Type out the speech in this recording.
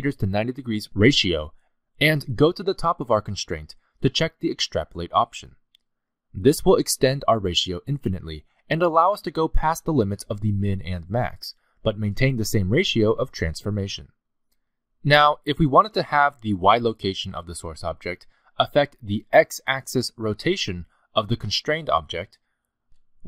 to 90 degrees ratio and go to the top of our constraint to check the extrapolate option. This will extend our ratio infinitely and allow us to go past the limits of the min and max, but maintain the same ratio of transformation. Now, if we wanted to have the y location of the source object affect the x-axis rotation of the constrained object,